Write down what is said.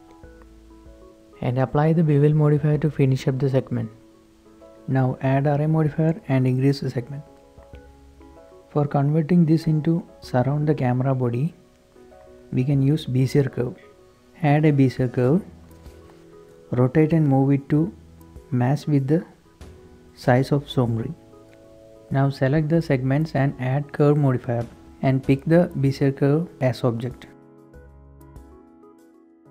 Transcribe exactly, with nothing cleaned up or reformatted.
and apply the bevel modifier to finish up the segment. Now add array modifier and increase the segment. For converting this into surround the camera body, we can use Bezier curve. Add a Bezier curve, rotate and move it to match with the size of zoom ring. Now select the segments and add curve modifier and pick the Bezier curve as object.